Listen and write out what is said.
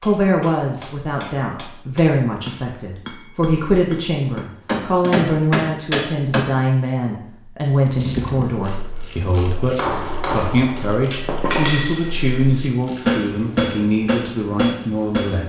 Colbert was, without doubt, very much affected, for he quitted the chamber, calling Bernouin to attend to the dying man, and went into the corridor. He holed foot, plucking up courage, he whistled a tune as he walked through them, looking neither to the right nor the left.